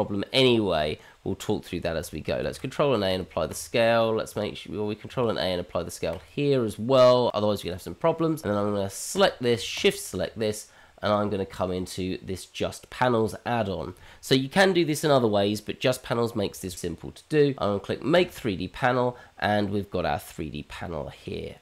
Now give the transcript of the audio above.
problem anyway. We'll talk through that as we go. Let's Control and A and apply the scale. Let's make sure we Control and A and apply the scale here as well. Otherwise, you're going to have some problems. And then I'm going to select this, Shift select this, and I'm going to come into this Just Panels add-on. So you can do this in other ways, but Just Panels makes this simple to do. I'm going to click Make 3D Panel, and we've got our 3D panel here.